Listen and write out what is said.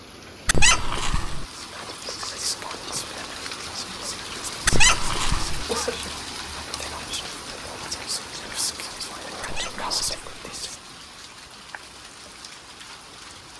(no speech)